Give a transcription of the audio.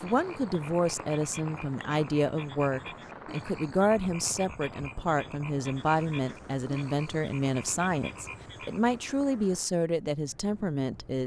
If one could divorce Edison from the idea of work and could regard him separate and apart from his embodiment as an inventor and man of science, it might truly be asserted that his temperament is